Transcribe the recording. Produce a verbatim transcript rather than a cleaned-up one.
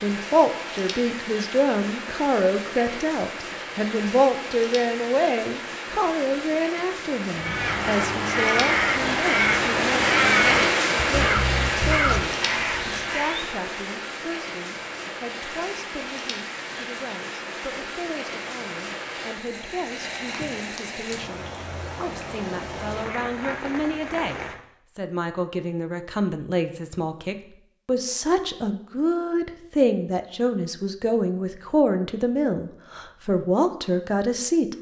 When Falkter beat his drum, Caro crept out, and when Walter ran away, Caro ran after him, as he so often does when Walter makes great discoveries. The staff captain, Percival, had twice been reduced to the ranks but the fullest of honour, and had twice regained his commission. "I've seen that fellow round here for many a day," said Michael, giving the recumbent legs a small kick. It was such a good thing that Jonas was going with corn to the mill, for Walter got a seat